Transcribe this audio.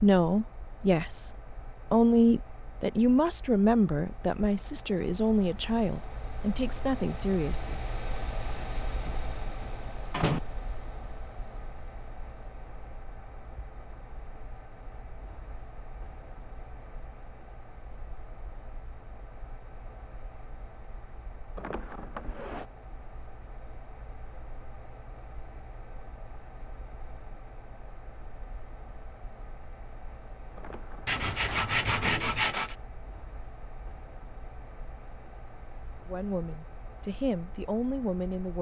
No, yes. Only that you must remember that my sister is only a child and takes nothing seriously. One woman, to him the only woman in the world,